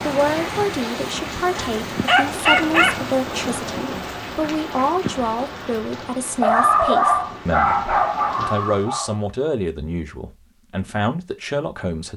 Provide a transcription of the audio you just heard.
The word or deed should partake of the suddenness of electricity, for we all draw through it at a snail's pace. Remember that I rose somewhat earlier than usual, and found that Sherlock Holmes had